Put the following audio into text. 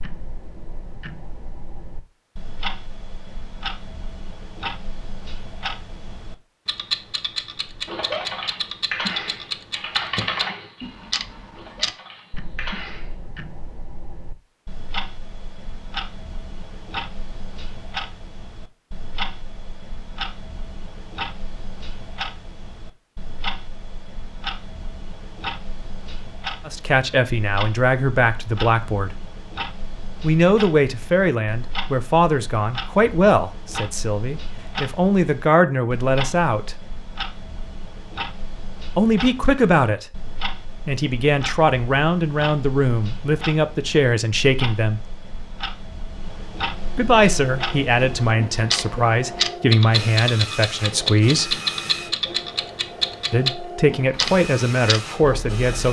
Catch Effie now and drag her back to the blackboard. "We know the way to Fairyland, where Father's gone, quite well," said Sylvie. "If only the gardener would let us out." "Only be quick about it!" And he began trotting round and round the room, lifting up the chairs and shaking them. "Goodbye, sir," he added to my intense surprise, giving my hand an affectionate squeeze. Taking it quite as a matter of course that he had so